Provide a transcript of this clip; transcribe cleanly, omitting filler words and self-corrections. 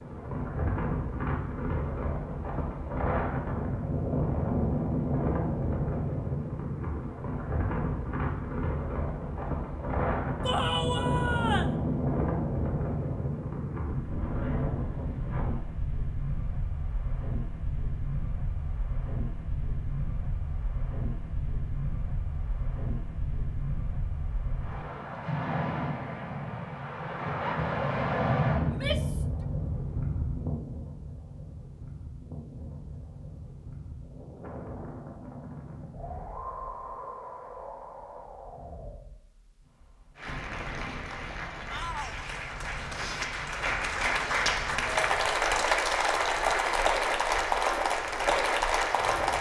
(no speech)